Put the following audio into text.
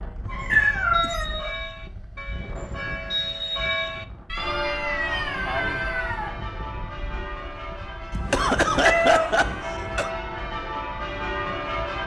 (no speech)